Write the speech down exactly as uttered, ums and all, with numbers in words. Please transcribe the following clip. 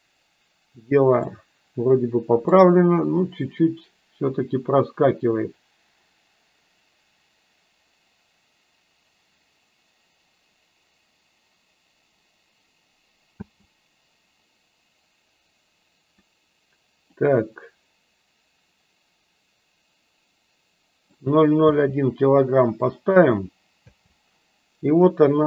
Дело вроде бы поправлено, но чуть-чуть все-таки проскакивает. Так. ноль целых ноль один килограмм поставим. И вот она